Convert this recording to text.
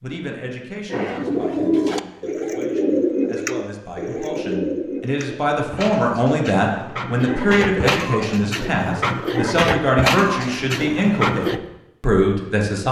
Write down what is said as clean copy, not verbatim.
But even education is by persuasion as well as by compulsion. And it is by the former only that, when the period of education is past, the self-regarding virtues should be inculcated. Proved that society